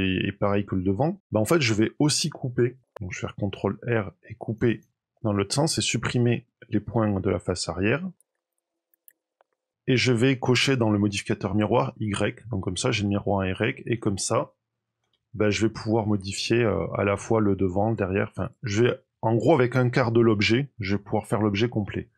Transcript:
et pareil que le devant, bah en fait je vais aussi couper, donc je vais faire CTRL R et couper dans l'autre sens et supprimer les points de la face arrière. Et je vais cocher dans le modificateur miroir Y, donc comme ça j'ai le miroir Y, et comme ça, bah, je vais pouvoir modifier à la fois le devant, le derrière, enfin, je vais, en gros avec un quart de l'objet, je vais pouvoir faire l'objet complet.